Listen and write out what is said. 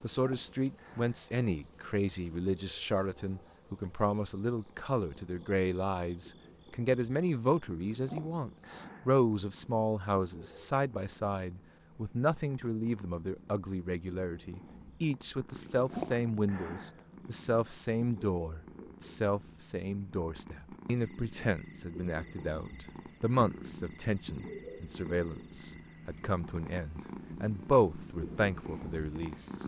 the sort of street whence any crazy religious charlatan who can promise a little color to their grey lives can get as many votaries as he wants. Rows of small houses, side by side, with nothing to relieve them of their ugly regularity, each with the self-same windows, the self-same door, the self-same doorstep. The scene of pretense had been acted out. The months of tension and surveillance had come to an end, and both were thankful for their release.